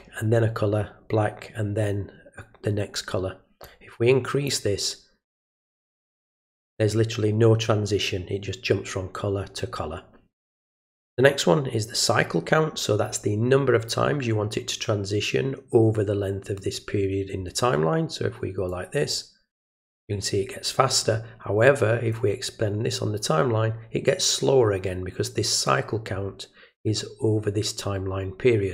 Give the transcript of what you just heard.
and then a color, black, and then the next color. If we increase this, there's literally no transition. It just jumps from color to color. The next one is the cycle count. So that's the number of times you want it to transition over the length of this period in the timeline. So if we go like this, you can see it gets faster. However, if we expand this on the timeline, it gets slower again because this cycle count is over this timeline period.